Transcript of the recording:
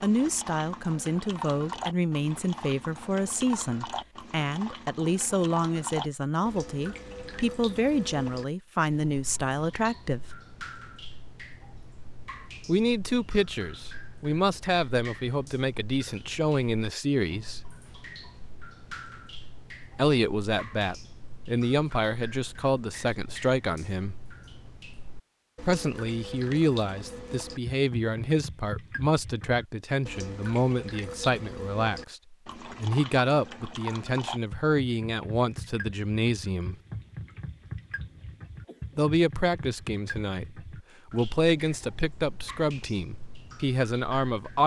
A new style comes into vogue and remains in favor for a season, and, at least so long as it is a novelty, people very generally find the new style attractive. We need 2 pitchers. We must have them if we hope to make a decent showing in the series. Elliott was at bat, and the umpire had just called the second strike on him. Presently, he realized that this behavior on his part must attract attention the moment the excitement relaxed, and he got up with the intention of hurrying at once to the gymnasium. There'll be a practice game tonight. We'll play against a picked-up scrub team. He has an arm of